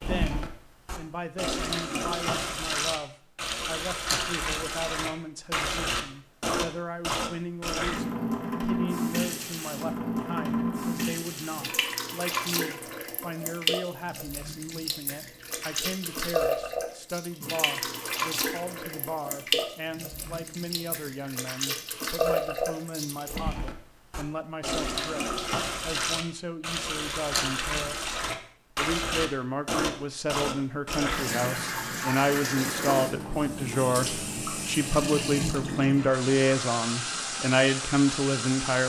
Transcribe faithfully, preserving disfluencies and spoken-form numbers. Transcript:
Then, and by this I mean by my love, I left the table without a moment's hesitation, whether I was winning or losing, pitying those whom I left behind, because they would not, like me, find their real happiness in leaving it. I came to Paris, studied law, was called to the bar, and, like many other young men, put my diploma in my pocket, and let myself drift, as one so easily does in Paris. A week later, Marguerite was settled in her country house, and I was installed at Pointe du Jour. She publicly proclaimed our liaison, and I had come to live entirely